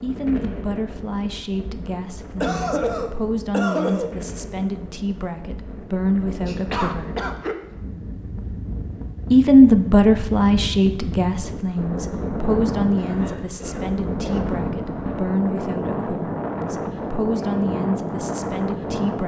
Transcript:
Even the butterfly-shaped gas flames posed on the ends of the suspended T-bracket burned without a quiver. Even the butterfly-shaped gas flames posed on the ends of the suspended T-bracket burned without a quiver. Posed on the ends of the suspended T-bracket